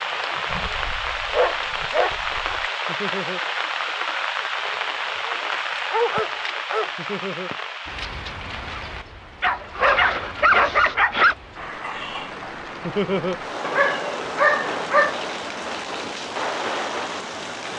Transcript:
(no speech)